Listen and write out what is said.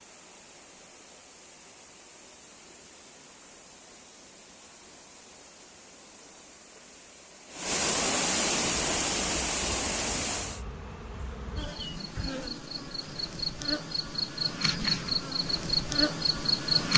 (no speech)